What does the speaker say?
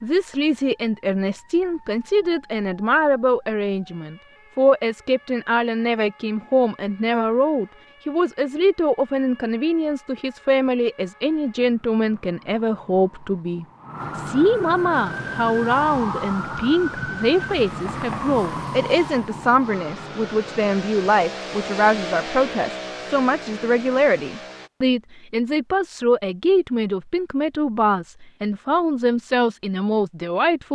This Lizzie and Ernestine considered an admirable arrangement, for as Captain Allen never came home and never wrote, he was as little of an inconvenience to his family as any gentleman can ever hope to be. "See, Mama, how round and pink their faces have grown." It isn't the somberness with which they imbue life which arouses our protest, so much as the regularity. And they passed through a gate made of pink metal bars and found themselves in a most delightful